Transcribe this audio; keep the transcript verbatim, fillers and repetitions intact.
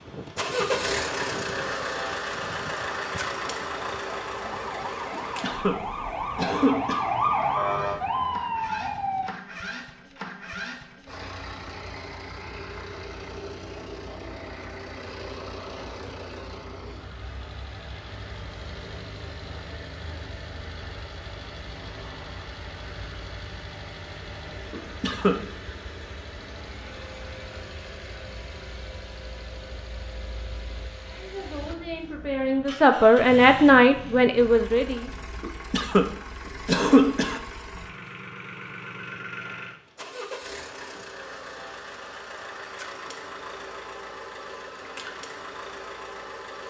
The whole day in preparing the supper, and at night, when it was ready,